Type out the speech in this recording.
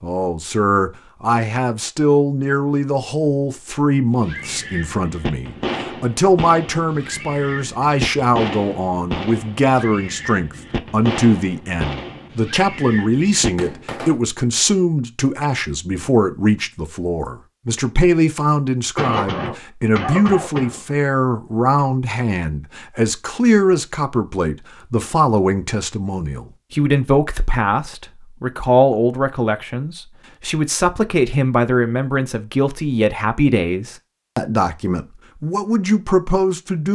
Oh, sir, I have still nearly the whole 3 months in front of me. Until my term expires, I shall go on with gathering strength unto the end. The chaplain releasing it, it was consumed to ashes before it reached the floor. Mr. Paley found inscribed in a beautifully fair round hand, as clear as copperplate, the following testimonial. He would invoke the past, recall old recollections. She would supplicate him by the remembrance of guilty yet happy days. That document. What would you propose to do